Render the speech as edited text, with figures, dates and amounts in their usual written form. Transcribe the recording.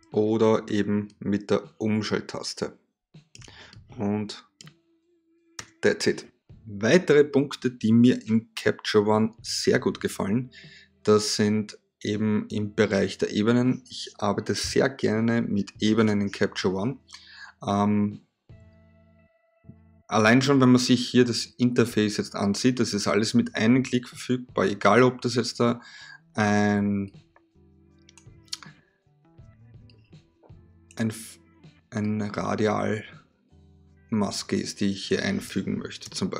oder eben mit der Umschalttaste. Und that's it. Weitere Punkte, die mir in Capture One sehr gut gefallen, das sind eben im Bereich der Ebenen. Ich arbeite sehr gerne mit Ebenen in Capture One. Allein schon, wenn man sich hier das Interface jetzt ansieht, das ist alles mit einem Klick verfügbar, egal ob das jetzt da ein Radialmaske ist, die ich hier einfügen möchte zum Beispiel.